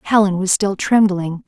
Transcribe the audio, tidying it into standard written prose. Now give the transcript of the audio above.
Helen was still trembling.